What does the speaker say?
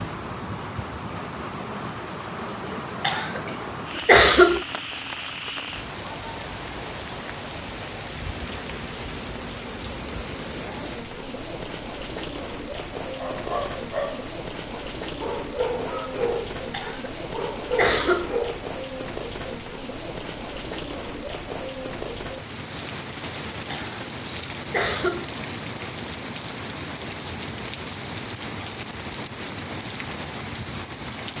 (no speech)